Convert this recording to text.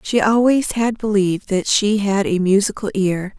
She always had believed that she had a musical ear,